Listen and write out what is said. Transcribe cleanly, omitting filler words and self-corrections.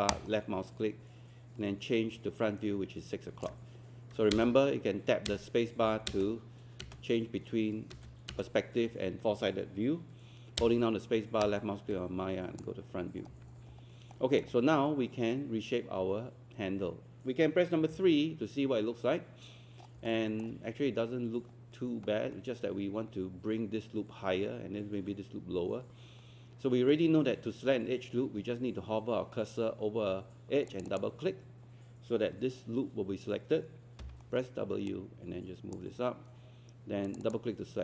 left mouse click, and then change to front view, which is 6 o'clock. So remember, you can tap the spacebar to change between perspective and four-sided view. Holding down the spacebar, left mouse click on Maya and go to front view. Okay, so now we can reshape our handle. We can press number 3 to see what it looks like. And actually it doesn't look too bad, it's just that we want to bring this loop higher and then maybe this loop lower. So we already know that to select an edge loop, we just need to hover our cursor over an edge and double click so that this loop will be selected. Press W and then just move this up. Then double click to select.